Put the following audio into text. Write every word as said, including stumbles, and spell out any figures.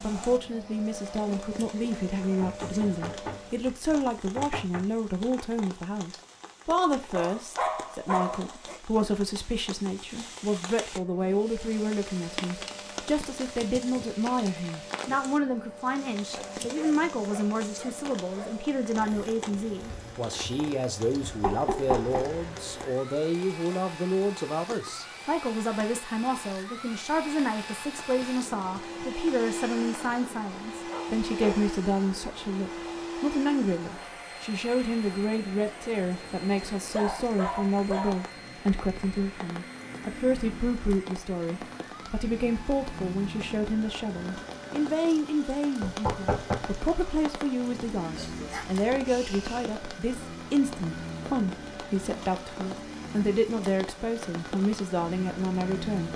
Unfortunately, Missus Darling could not leave it hanging out to the window. It looked so like the washing and lowered the whole tone of the house. "Father first," said Michael, who was of a suspicious nature. It was dreadful the way all the three were looking at him, just as if they did not admire him. Not one of them could fly an inch, but even Michael was in words of two syllables, and Peter did not know A from Z. Was she as those who love their lords, or they who love the lords of others? Michael was up by this time also, looking as sharp as a knife with six blades and a saw, but Peter suddenly signed silence. Then she gave Mister Darling such a look, not an angry look. She showed him the great red tear that makes us so sorry for noble dog, and crept into the corner. At first he pooh-poohed the story, but he became thoughtful when she showed him the shadow. "In vain, in vain," he cried. "The proper place for you is the yard, and there you go to be tied up this instant. Come," he said doubtfully, and they did not dare expose him, for Missus Darling had not now returned.